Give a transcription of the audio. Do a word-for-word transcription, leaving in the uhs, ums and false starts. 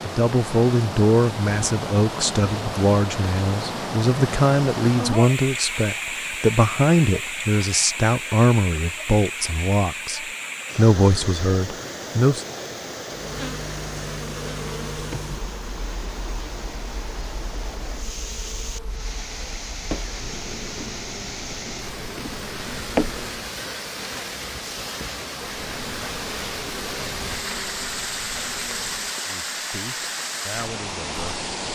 double folding door of massive oak studded with large nails was of the kind that leads one to expect that behind it there is a stout armory of bolts and locks. No voice was heard. No... Now what is it?